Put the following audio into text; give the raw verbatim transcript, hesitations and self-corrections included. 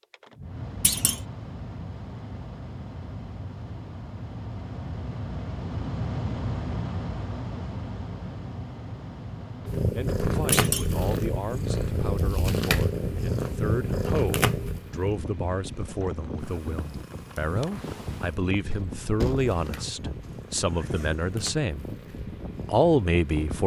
And finally, with all the arms and powder on board, in the third hoe, drove the bars before them with a will. Pharaoh? I believe him thoroughly honest. Some of the men are the same. All may be for